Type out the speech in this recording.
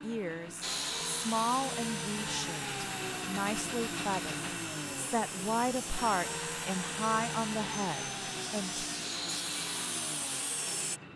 Ears, small and V-shaped, nicely feathered, set wide apart and high on the head, and